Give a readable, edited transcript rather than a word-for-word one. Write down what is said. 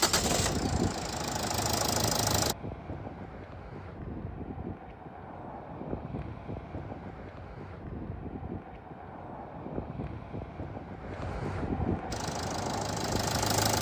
(no speech)